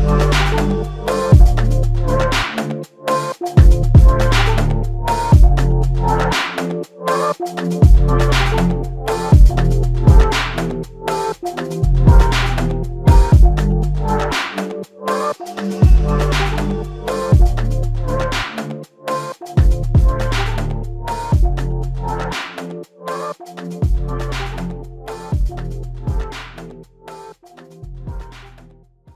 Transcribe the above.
(no speech)